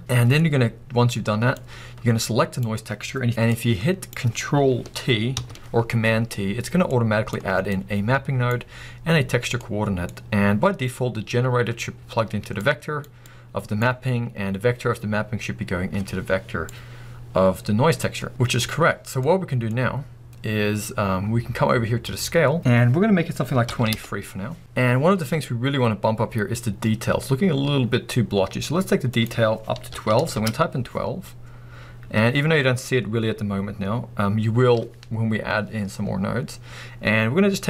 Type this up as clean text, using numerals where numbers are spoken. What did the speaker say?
And then you're gonna, once you've done that, you're gonna select the noise texture, and if you hit Control T or Command T, it's gonna automatically add in a mapping node and a texture coordinate. And by default, the generator should be plugged into the vector of the mapping, and the vector of the mapping should be going into the vector of the noise texture, which is correct. So what we can do now is we can come over here to the scale, and we're gonna make it something like 23 for now. And one of the things we really wanna bump up here is the detail. It's looking a little bit too blotchy. So let's take the detail up to 12. So I'm gonna type in 12. And even though you don't see it really at the moment now, you will when we add in some more nodes. And we're gonna just take